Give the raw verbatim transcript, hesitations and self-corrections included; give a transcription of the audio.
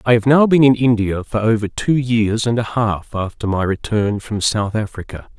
I have now been in India for over two years and a half after my return from South Africa.